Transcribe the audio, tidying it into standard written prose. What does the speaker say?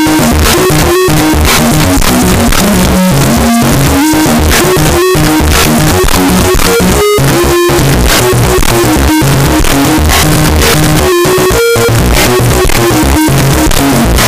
(no speech)